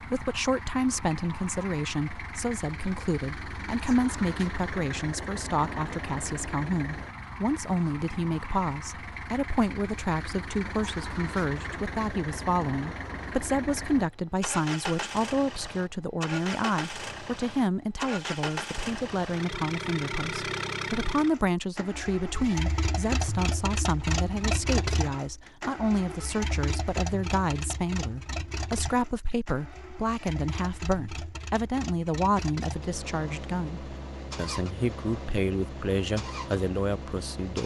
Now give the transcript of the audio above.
with but short time spent in consideration, so Zed concluded, and commenced making preparations for a stalk after Cassius Calhoun. Once only did he make pause, at a point where the tracks of 2 horses converged with that he was following. But Zed was conducted by signs which, although obscure to the ordinary eye, were to him intelligible as the painted lettering upon a finger-post. But upon the branches of a tree between, Zed Stunt saw something that had escaped the eyes, not only of the searchers, but of their guide, Spangler. A scrap of paper, blackened and half-burnt, evidently the wadding of a discharged gun. And he grew pale with pleasure as the lawyer proceeded.